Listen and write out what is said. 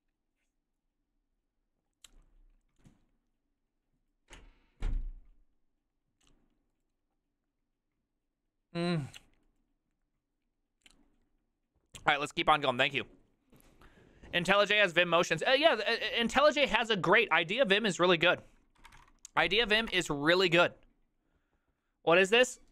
All right, let's keep on going. Thank you. IntelliJ has Vim motions. Yeah, IntelliJ has a great idea. Vim is really good. Idea Vim is really good. What is this?